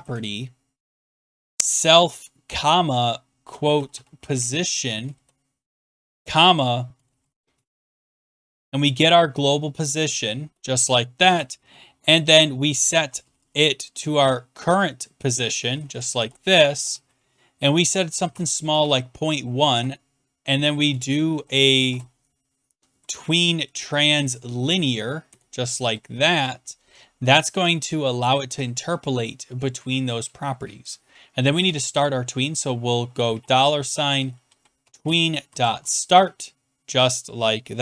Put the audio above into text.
property, self, comma, quote, position, comma, and we get our global position just like that. And then we set it to our current position just like this. And we set something small like 0.1. And then we do a tween translinear just like that. That's going to allow it to interpolate between those properties. And then we need to start our tween. So we'll go $tween.start just like that.